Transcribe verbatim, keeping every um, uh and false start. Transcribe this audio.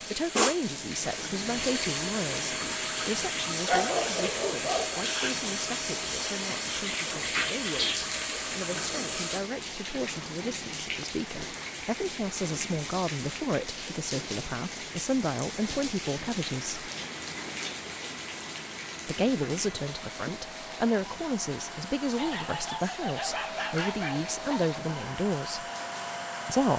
The total range of these sets was about eighteen miles. The reception was remarkably good, quite apart from the static that so marked the consciousness of radios, and of a slight and direct proportion to the distance of the speaker. Every house has a small garden before it, with a circular path, a sundial, and twenty-four cabbages. The gables are turned to the front, and there are cornices as big as all the rest of the house, over the eaves and over the main doors. So,